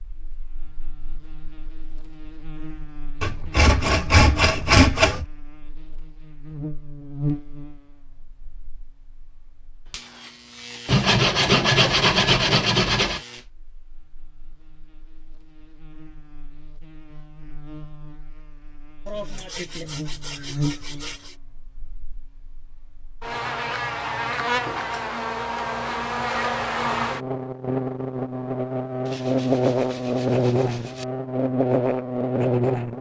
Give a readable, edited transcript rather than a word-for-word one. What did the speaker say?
(no speech)